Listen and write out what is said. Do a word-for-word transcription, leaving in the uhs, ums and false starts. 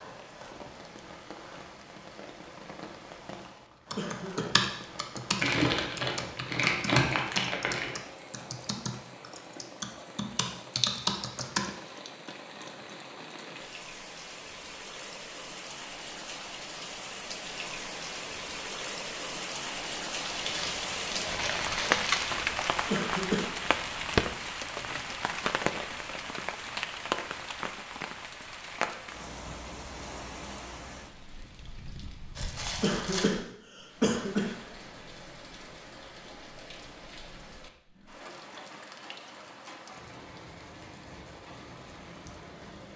(no speech)